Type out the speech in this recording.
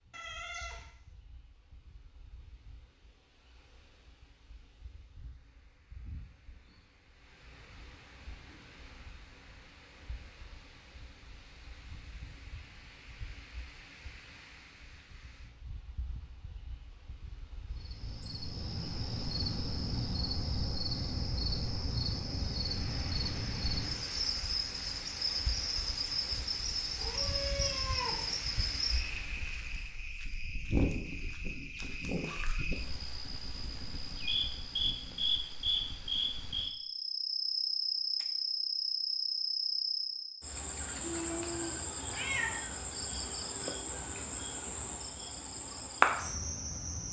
(no speech)